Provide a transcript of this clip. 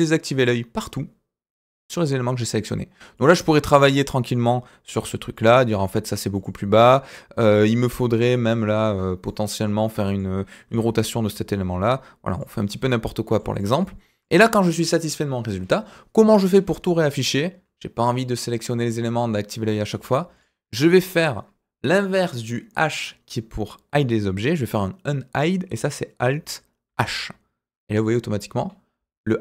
désactiver l'œil partout sur les éléments que j'ai sélectionnés. Donc là, je pourrais travailler tranquillement sur ce truc-là, dire en fait ça c'est beaucoup plus bas. Il me faudrait même là potentiellement faire une rotation de cet élément-là. Voilà, on fait un petit peu n'importe quoi pour l'exemple. Et là, quand je suis satisfait de mon résultat, comment je fais pour tout réafficher? J'ai pas envie de sélectionner les éléments, d'activer l'œil à chaque fois. Je vais faire l'inverse du H qui est pour hide les objets. Je vais faire un unhide et ça c'est Alt H. Et là, vous voyez automatiquement, le